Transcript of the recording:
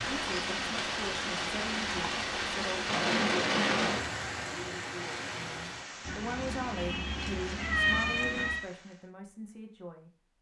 The one was Olive, who, smiling with an expression of the most sincere joy,